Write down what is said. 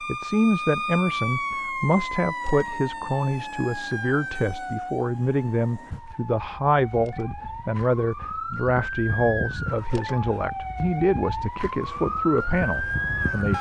It seems that Emerson must have put his cronies to a severe test before admitting them to the high-vaulted and rather drafty halls of his intellect. What he did was to kick his foot through a panel, and they